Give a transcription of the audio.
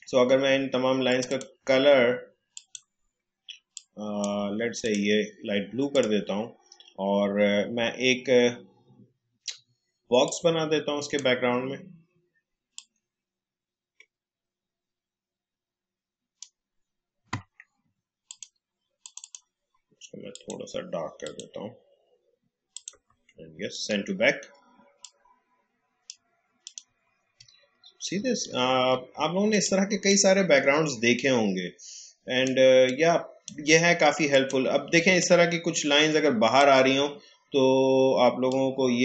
सो अगर मैं इन तमाम लाइंस का कलर लेट्स से ये लाइट ब्लू कर देता हूँ और मैं एक बॉक्स बना देता हूँ उसके बैकग्राउंड में। इसको मैं थोड़ा सा डार्क कर देता हूँ and yes, send to back. सीधे आप लोगों ने इस तरह के कई सारे बैकग्राउंड्स देखे होंगे एंड ये है काफ़ी हेल्पफुल। अब देखें इस तरह की कुछ लाइंस अगर बाहर आ रही हों तो आप लोगों को ये